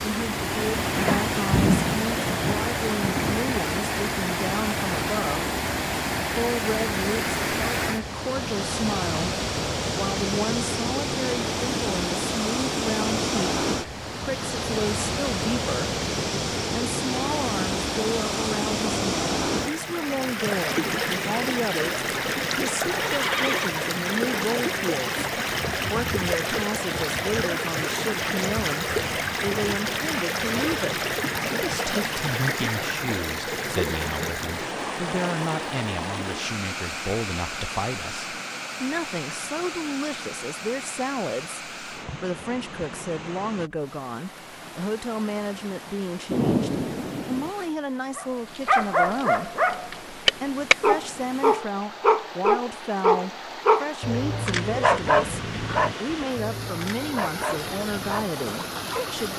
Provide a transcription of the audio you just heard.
Full red lips spark in a cordial smile, while the one solitary dimple in the smooth round cheek pricks its way still deeper, and small arms go up around his neck. These were long gone, with all the others, who seek their fortunes in the new gold fields, working their passage as waiters on the ship Keon, where they intended to leave it. "Let us take to making shoes," said Nina Whitman. "There are not any among the shoemakers bold enough to fight us." Nothing so delicious as their salads, for the French cooks had long ago gone, the hotel management being changed, and Molly had a nice little kitchen of her own. And with fresh salmon trout, wild fowl, fresh meats and vegetables, we made up for many months of winter dieting. It should